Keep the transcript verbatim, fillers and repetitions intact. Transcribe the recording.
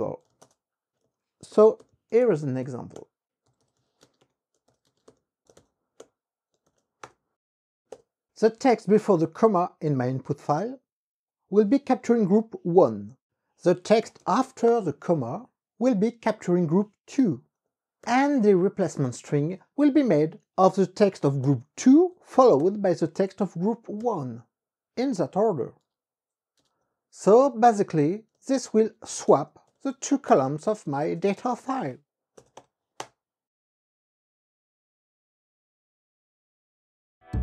So here is an example. The text before the comma in my input file will be capturing group one. The text after the comma will be capturing group two. And the replacement string will be made of the text of group two followed by the text of group one, in that order. So basically, this will swap the two columns of my data file.